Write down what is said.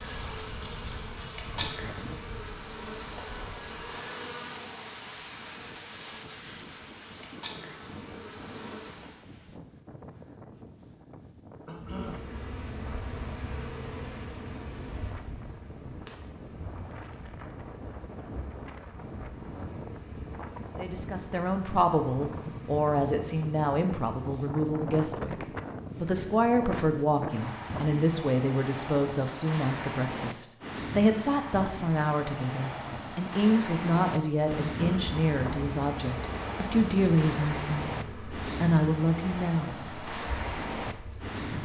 They discussed their own probable, or as it seemed now improbable, removal to Guestwick; but the Squire preferred walking, and in this way they were disposed of soon after breakfast. They had sat thus for an hour together, and Eames was not as yet an inch nearer to his object. "I loved you dearly as my son, and I will love you now."